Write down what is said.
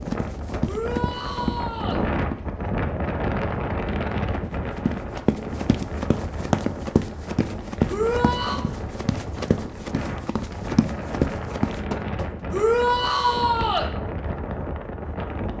(no speech)